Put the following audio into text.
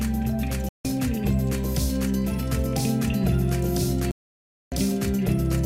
(no speech)